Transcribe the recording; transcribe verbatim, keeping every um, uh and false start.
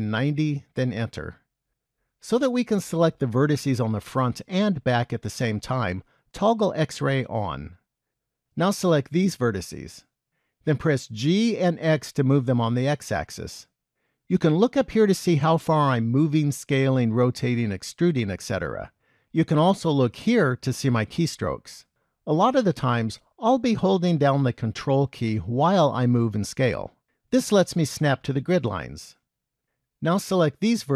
ninety, then enter. So that we can select the vertices on the front and back at the same time, toggle X-ray on. Now select these vertices. Then press G and X to move them on the X-axis. You can look up here to see how far I'm moving, scaling, rotating, extruding, et cetera. You can also look here to see my keystrokes. A lot of the times, I'll be holding down the Control key while I move and scale. This lets me snap to the grid lines. Now select these vertices